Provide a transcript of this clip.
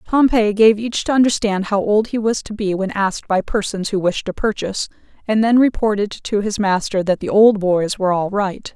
Pompey gave each to understand how old he was to be when asked by persons who wished to purchase, and then reported to his master that the old boys were all right.